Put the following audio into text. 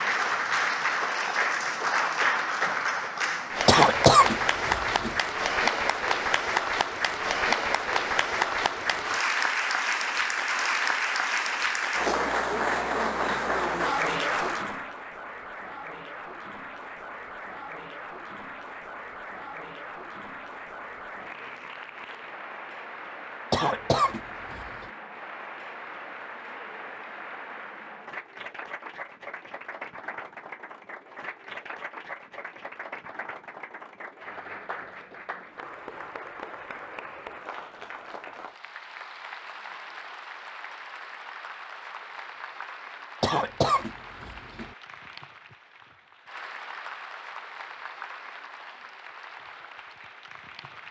(no speech)